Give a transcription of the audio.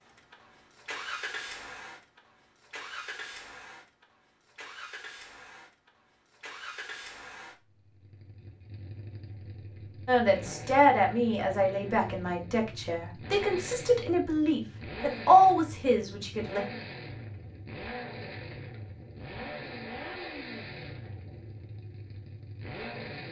That stared at me as I lay back in my deck chair. They consisted in a belief that all was his which he could let.